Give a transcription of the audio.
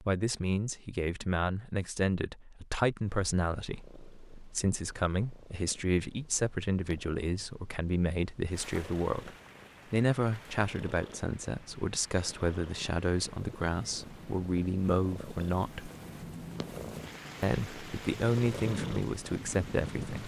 By this means he gave to man an extended, a Titan personality. Since his coming, a history of each separate individual is, or can be made, the history of the world. They never chattered about sunsets, or discussed whether the shadows on the grass were really mauve or not. Then, the only thing for me was to accept everything.